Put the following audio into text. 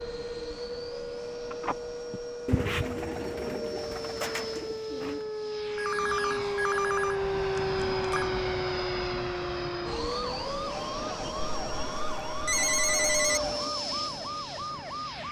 (no speech)